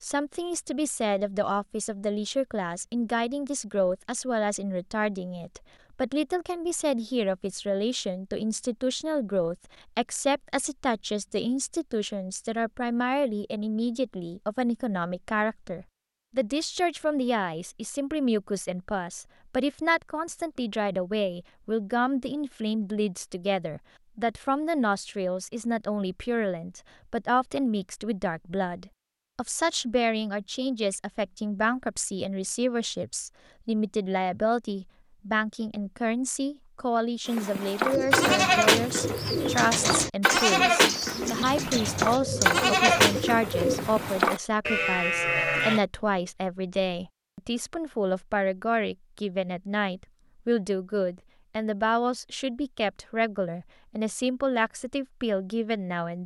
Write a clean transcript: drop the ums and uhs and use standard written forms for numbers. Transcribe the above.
Something is to be said of the office of the leisure class in guiding this growth as well as in retarding it, but little can be said here of its relation to institutional growth except as it touches the institutions that are primarily and immediately of an economic character. The discharge from the eyes is simply mucus and pus, but if not constantly dried away, will gum the inflamed lids together. That from the nostrils is not only purulent, but often mixed with dark blood. Of such bearing are changes affecting bankruptcy and receiverships, limited liability, banking and currency, coalitions of laborers and employers, trusts and pools. The high priest also, of his own charges, offered a sacrifice, and not twice every day. A teaspoonful of paregoric given at night will do good, and the bowels should be kept regular, and a simple laxative pill given now and